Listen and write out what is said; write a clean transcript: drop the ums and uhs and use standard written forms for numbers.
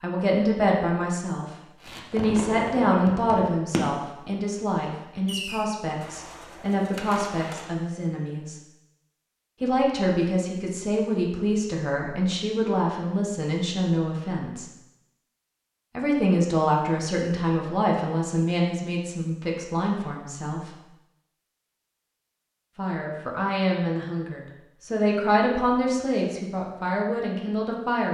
I will get into bed by myself." Then he sat down and thought of himself, and his life, and his prospects, and of the prospects of his enemies. He liked her because he could say what he pleased to her, and she would laugh and listen and show no offense. Everything is dull after a certain time of life unless a man has made some fixed line for himself. "Fire, for I am an hungered." So they cried upon their slaves, who brought firewood and kindled a fire